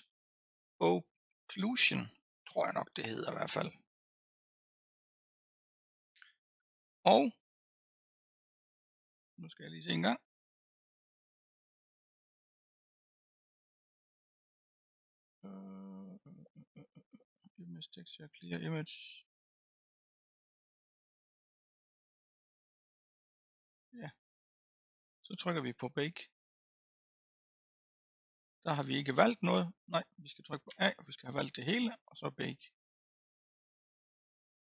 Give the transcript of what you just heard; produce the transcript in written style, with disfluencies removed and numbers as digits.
Occlusion, tror jeg nok det hedder i hvert fald. Og nu skal jeg lige se en gang. Image texture, clear image. Ja. Så trykker vi på bake. Der har vi ikke valgt noget. Nej, vi skal trykke på A, og vi skal have valgt det hele, og så bake.